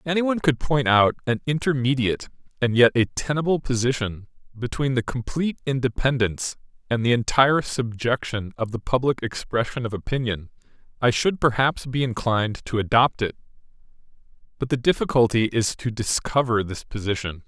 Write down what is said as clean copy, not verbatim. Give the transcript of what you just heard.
Anyone could point out an intermediate and yet a tenable position between the complete independence and the entire subjection of the public expression of opinion. I should perhaps be inclined to adopt it. But the difficulty is to discover this position.